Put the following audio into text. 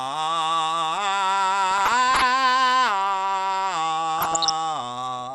(no speech)